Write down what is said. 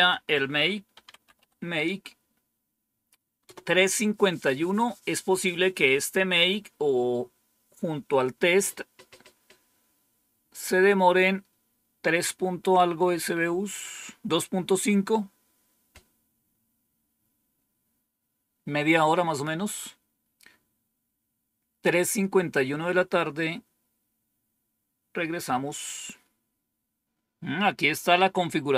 El make 351, es posible que este make o junto al test se demoren 3 punto algo SBUs, 2.5, media hora más o menos. 3:51 de la tarde, regresamos. Aquí está la configuración.